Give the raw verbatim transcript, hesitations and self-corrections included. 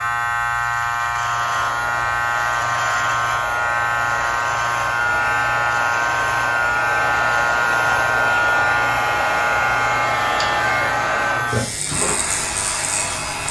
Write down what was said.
(no speech)